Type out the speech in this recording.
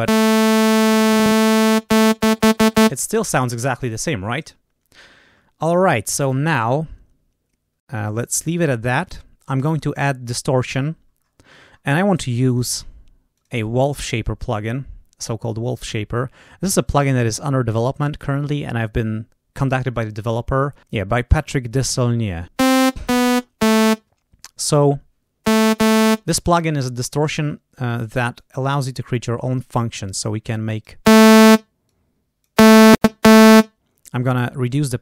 but it still sounds exactly the same, right? Alright, so now let's leave it at that. I'm going to add distortion, and I want to use a Wolf Shaper plugin, so-called Wolf Shaper. This is a plugin that is under development currently, and I've been contacted by the developer, by Patrick Desaulniers. So this plugin is a distortion that allows you to create your own functions. So we can make... I'm gonna reduce the